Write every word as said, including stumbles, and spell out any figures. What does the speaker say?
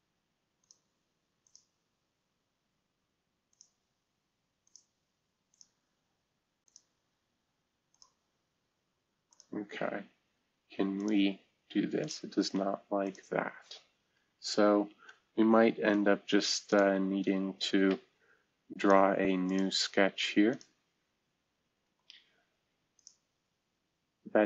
Okay, can we do this? It does not like that. So we might end up just uh, needing to draw a new sketch here.